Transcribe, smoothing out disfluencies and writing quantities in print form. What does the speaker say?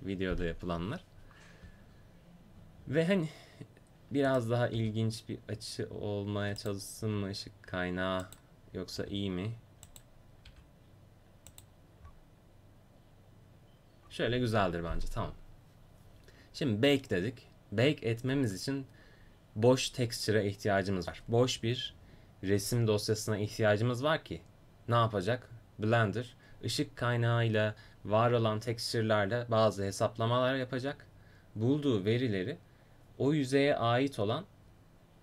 videoda yapılanlar. Ve hani biraz daha ilginç bir açı olmaya çalışsın mı ışık kaynağı, yoksa iyi mi? Şöyle güzeldir bence, tamam. Şimdi bake dedik. Bake etmemiz için boş texture'a ihtiyacımız var. Boş bir resim dosyasına ihtiyacımız var ki ne yapacak? Blender ışık kaynağıyla var olan texture'larla bazı hesaplamalar yapacak. Bulduğu verileri o yüzeye ait olan